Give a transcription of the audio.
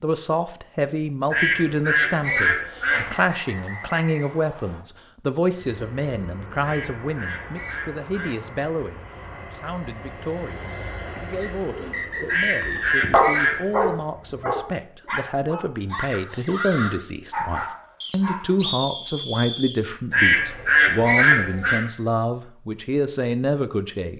There was soft, heavy, multitudinous stamping, the clashing and clanging of weapons, the voices of men and the cries of women, mixed with a hideous bellowing, which sounded victorious. He gave orders that Mary should receive all the marks of respect that had ever been paid to his own deceased wife. And two hearts of widely different beat, one of intense love, which hearsay never could shake,